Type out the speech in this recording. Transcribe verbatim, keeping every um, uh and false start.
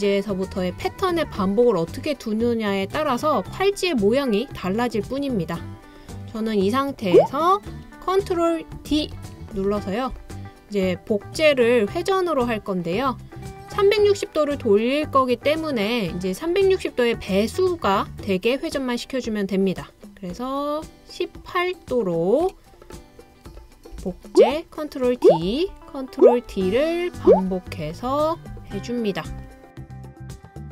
이제서부터의 패턴의 반복을 어떻게 두느냐에 따라서 팔찌의 모양이 달라질 뿐입니다. 저는 이 상태에서 컨트롤 디 눌러서요. 이제 복제를 회전으로 할 건데요. 삼백육십 도를 돌릴 거기 때문에 이제 삼백육십 도의 배수가 되게 회전만 시켜주면 됩니다. 그래서 십팔 도로 복제 컨트롤 디, 컨트롤 디를 반복해서 해줍니다.